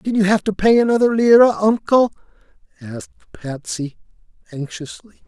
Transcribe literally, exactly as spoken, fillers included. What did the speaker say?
Did you have to pay another lira, Uncle?" asked Patsy, anxiously.